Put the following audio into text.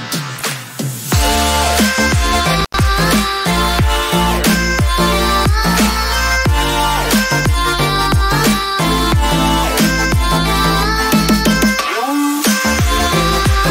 (no speech)